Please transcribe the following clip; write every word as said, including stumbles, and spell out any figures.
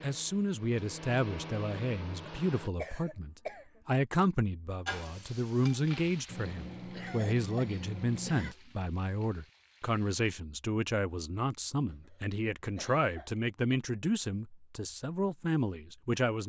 As soon as we had established Delahaye in his beautiful apartment, I accompanied Bavois to the rooms engaged for him, where his luggage had been sent by my order. Conversations to which I was not summoned, and he had contrived to make them introduce him to several families which I was